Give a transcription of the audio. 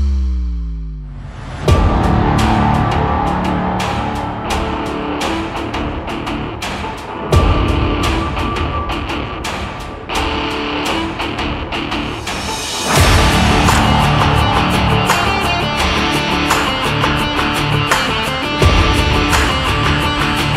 (no speech)